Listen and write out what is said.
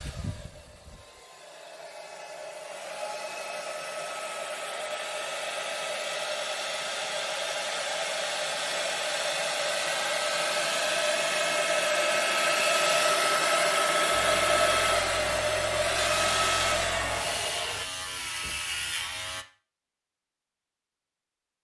(no speech)